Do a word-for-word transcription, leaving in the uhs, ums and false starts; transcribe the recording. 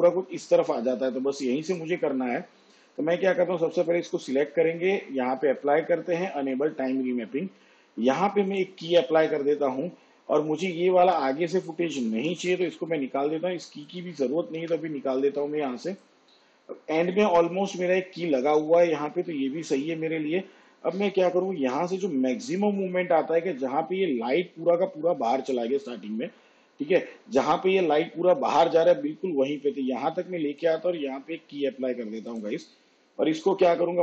पूरा कुछ इस तरफ आ जाता है। तो बस यहीं से मुझे करना है। तो मैं क्या करता हूँ, सबसे पहले इसको सिलेक्ट करेंगे, यहाँ पे अप्लाई करते हैं अनेबल टाइम रीमैपिंग। यहाँ पे मैं एक की अप्लाई कर देता हूँ और मुझे ये वाला आगे से फुटेज नहीं चाहिए तो इसको मैं निकाल देता हूँ। इस की की भी जरूरत नहीं है तो अभी निकाल देता हूँ मैं यहाँ से। एंड में ऑलमोस्ट मेरा एक की लगा हुआ है यहाँ पे, तो ये भी सही है मेरे लिए। अब मैं क्या करूँ, यहाँ से जो मैक्सिमम मूवमेंट आता है कि जहाँ पे ये लाइट पूरा का पूरा बाहर चला गया स्टार्टिंग में, ठीक है, जहाँ पे ये लाइट पूरा बाहर जा रहा है बिल्कुल वहीं पे, तो यहाँ तक मैं लेके आता हूँ और यहाँ पे की अप्लाई कर देता हूँ गाइस। और इसको क्या करूंगा